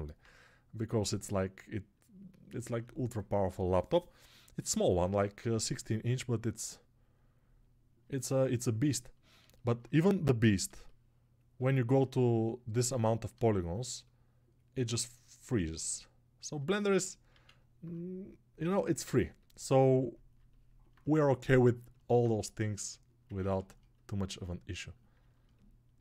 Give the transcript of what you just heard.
because it's like ultra powerful laptop. It's small one, like 16-inch, but it's a beast. But even the beast, when you go to this amount of polygons, it just freezes. So Blender is, you know, it's free. So we are okay with all those things without too much of an issue.